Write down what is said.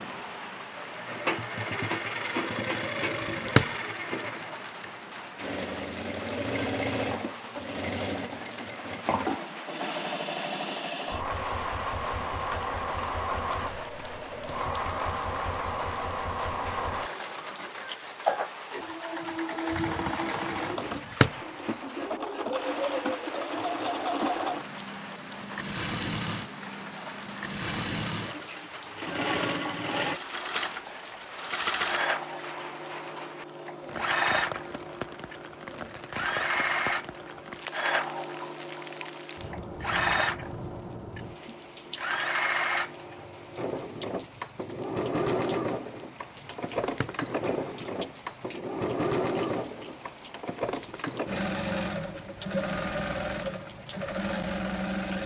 (no speech)